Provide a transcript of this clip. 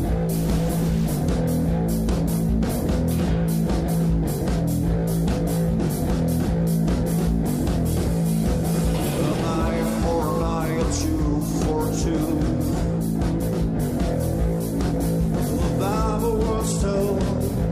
(no speech)